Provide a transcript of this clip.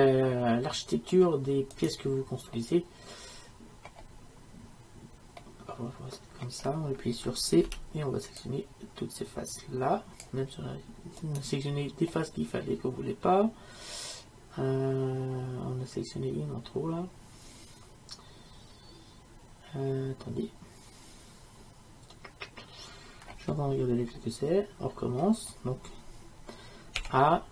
l'architecture des pièces que vous construisez. Comme ça, on appuie sur C et on va sélectionner toutes ces faces là, même si on a sélectionné des faces qu'il fallait qu'on voulait pas. On a sélectionné une en trop là. Attendez, je suis en train de regarder ce que c'est. On recommence. Donc A,